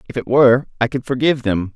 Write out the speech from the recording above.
If it were, I could forgive them,